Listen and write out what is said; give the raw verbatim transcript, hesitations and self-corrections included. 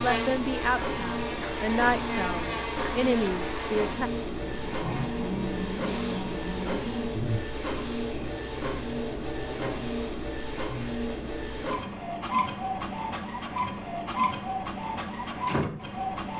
Let them be outcasts, the night prowlers, enemies to attack.